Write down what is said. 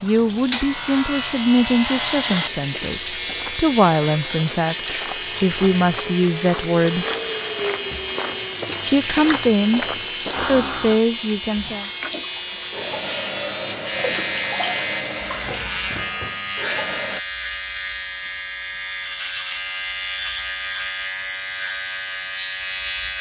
You would be simply submitting to circumstances, to violence in fact, if we must use that word. She comes in, Kurt says you can tell.